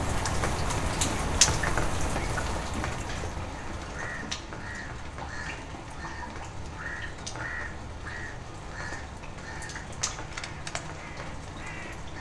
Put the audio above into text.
(no speech)